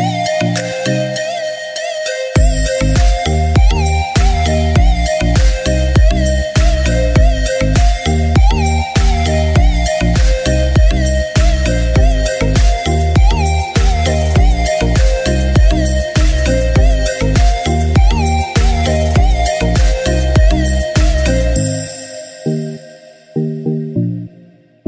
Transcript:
(no speech)